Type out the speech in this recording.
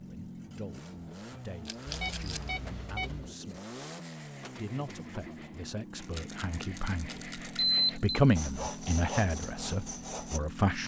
when Dalton, Dave, Drew and Alan Smith did not affect this expert hanky-panky, becoming them in a hairdresser or a fashion